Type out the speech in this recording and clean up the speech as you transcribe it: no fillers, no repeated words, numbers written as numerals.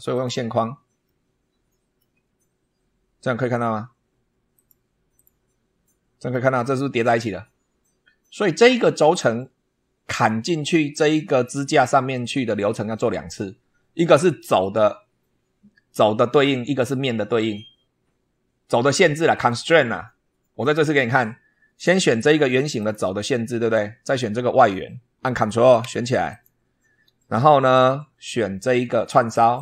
所以我用线框，这样可以看到吗？这样可以看到，这是不是叠在一起的？所以这一个轴承砍进去这一个支架上面去的流程要做2次，一个是走的对应，一个是面的对应。走的限制啦 constraint 啦，我在这次给你看，先选这一个圆形的走的限制，对不对？再选这个外缘，按 Ctrl 选起来，然后呢选这一个串烧。